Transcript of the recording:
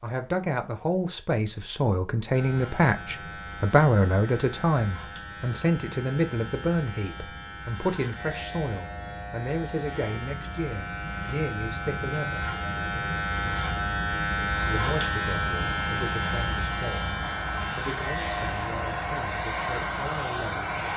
I have dug out the whole space of soil containing the patch, a barrow load at a time, and sent it to the middle of the burn heap, and put in fresh soil, and there it is again next year, nearly as thick as ever. The moisture granules of which a plant is formed will be to understand why a plant will spread far away